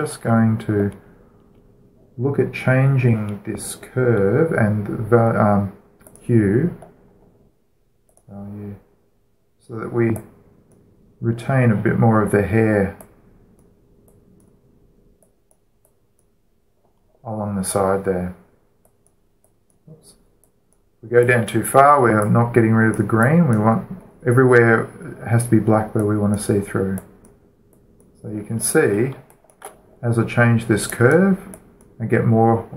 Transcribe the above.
Just going to look at changing this curve and hue value so that we retain a bit more of the hair along the side there. Oops. If we go down too far, we're not getting rid of the green. We want everywhere it has to be black where we want to see through. So you can see as I change this curve, I get more